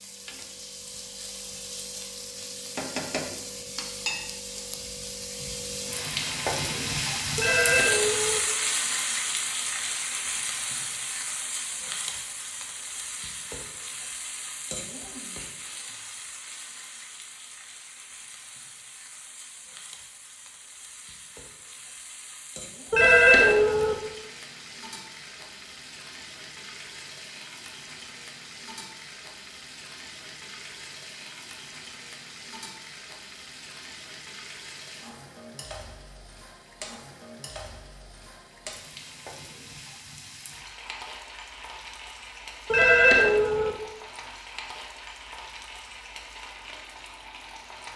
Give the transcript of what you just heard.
(no speech)